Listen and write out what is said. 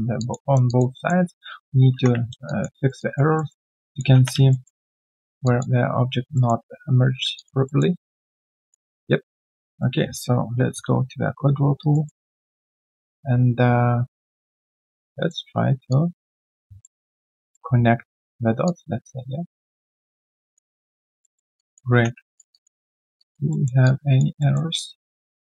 on both sides. We need to fix the errors. You can see where the object not merged properly. Yep. Okay, so let's go to the quadro tool and let's try to connect the dots. Let's say, yeah. Great. Do we have any errors?